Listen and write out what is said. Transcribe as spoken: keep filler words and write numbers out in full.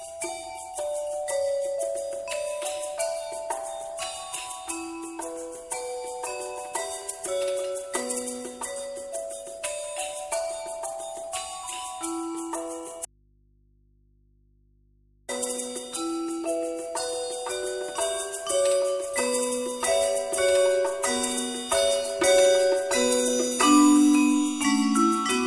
(no speech)